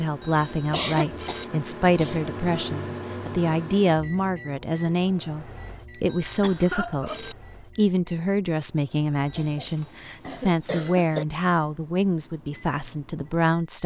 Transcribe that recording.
help laughing outright, in spite of her depression, at the idea of Margaret as an angel. It was so difficult, even to her dressmaking imagination, to fancy where and how the wings would be fastened to the brown stuff.